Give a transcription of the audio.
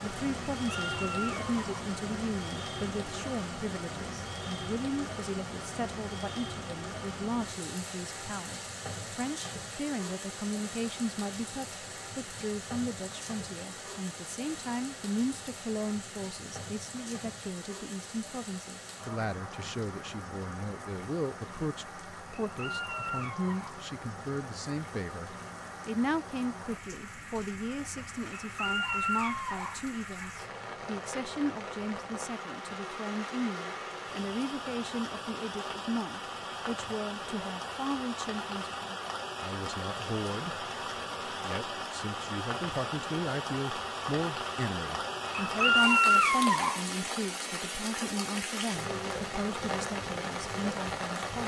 The three provinces were readmitted into the Union, but with shorn privileges, and William was elected stadtholder by each of them with largely increased power. The French, fearing that their communications might be cut, withdrew from the Dutch frontier, and at the same time the Münster Cologne forces hastily evacuated the eastern provinces. The latter, to show that she bore no ill will, approached Porthos, upon whom she conferred the same favor. It now came quickly, for the year 1685 was marked by two events: the accession of James II to the throne of England, and the revocation of the Edict of Nantes, which were to have far-reaching consequences. I was not bored, yet since you have been talking to me, I feel more animated. And carried on correspondence and intrigues with the party in Amsterdam, opposed to the stadtholders' anti-French policy.